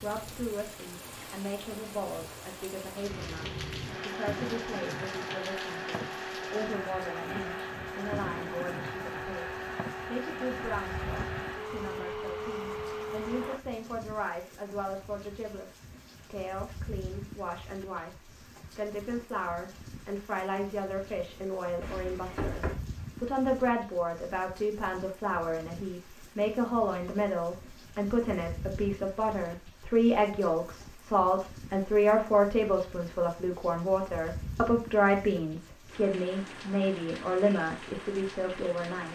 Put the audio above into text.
rub through a thief, and make of a bullock as big as a hazelnut, prepare to be played with his relationship, a little more than an inch, in a line going to the plate. Take a good brown stock, to number 13, and use the same for the rice as well as for the giblets. Scale, clean, wash, and dry. Then dip in flour and fry like the other fish in oil or in butter. Put on the breadboard about 2 pounds of flour in a heap. Make a hollow in the middle and put in it a piece of butter, 3 egg yolks, salt, and 3 or 4 tablespoonfuls of lukewarm water. A cup of dried beans, kidney, navy, or lima is to be soaked overnight.